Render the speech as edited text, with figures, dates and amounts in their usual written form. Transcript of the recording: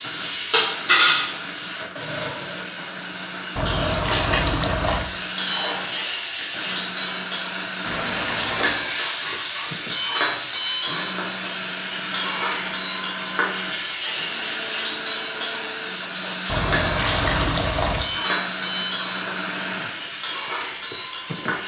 (no speech)